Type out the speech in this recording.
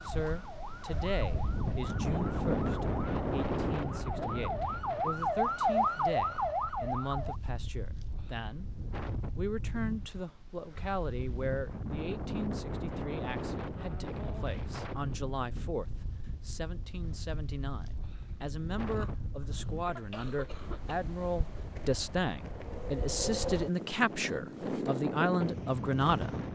Sir, today is June 1st, 1868, or the 13th day in the month of Pasteur. Then, we returned to the locality where the 1863 accident had taken place. On July 4th, 1779, as a member of the squadron under Admiral d'Estaing, it assisted in the capture of the island of Grenada.